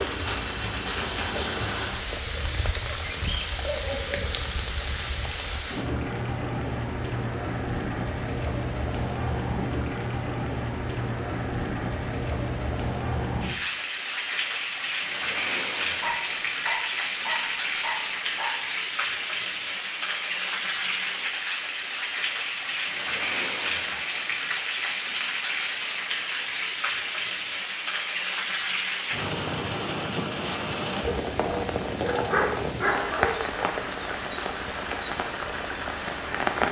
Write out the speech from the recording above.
(no speech)